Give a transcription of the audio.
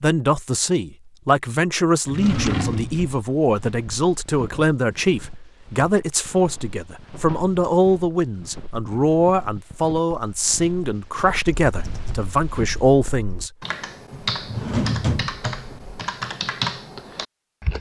Then doth the sea, like venturous legions on the eve of war that exult to acclaim their chief, gather its force together from under all the winds, and roar and follow and sing and crash together to vanquish all things.